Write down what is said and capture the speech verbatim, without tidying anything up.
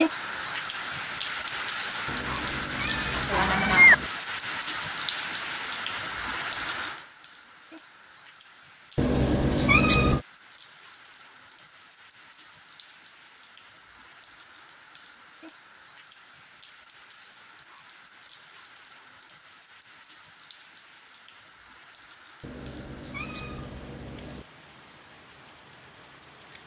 (no speech)